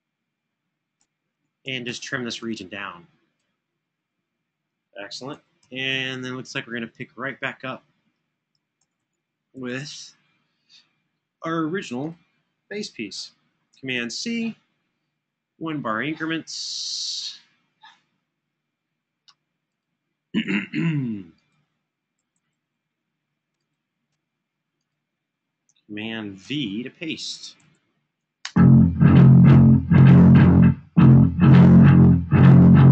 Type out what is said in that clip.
and just trim this region down. Excellent. And then it looks like we're going to pick right back up with our original base piece. Command C, 1 bar increments. Command V to paste.